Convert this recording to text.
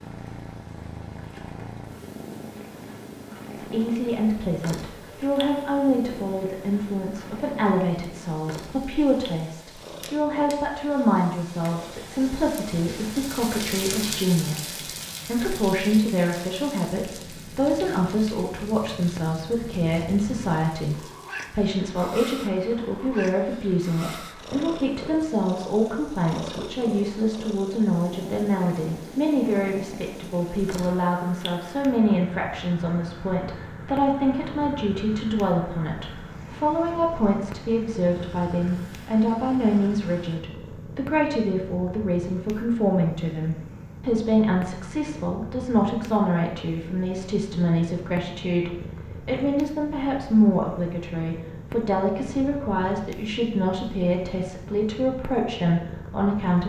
Easy and pleasant, you will have only to follow the influence of an elevated soul for pure taste. You will have but to remind yourself that simplicity is the coquetry of genius. In proportion to their official habits, those in office ought to watch themselves with care in society. Patients well educated will beware of abusing it, and will keep to themselves all complaints which are useless towards a knowledge of their malady. Many very respectable people allow themselves so many infractions on this point, that I think it my duty to dwell upon it. Following are points to be observed by them, and are by no means rigid. The greater therefore the reason for conforming to them. His being unsuccessful does not exonerate you from these testimonies of gratitude. It renders them perhaps more obligatory, for delicacy requires that you should not appear tacitly to reproach him on account